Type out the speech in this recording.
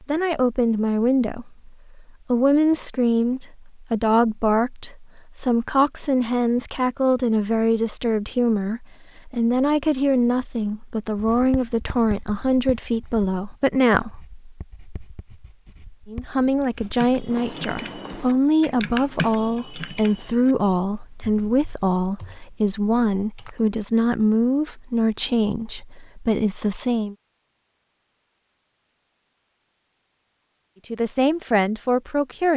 Then I opened my window. A woman screamed, a dog barked, some cocks and hens cackled in a very disturbed humour, and then I could hear nothing but the roaring of the torrent 100 feet below. But now, humming like a giant nightjar. Only above all, and through all, and with all, is one who does not move nor change, but is the same. To the same friend for procuring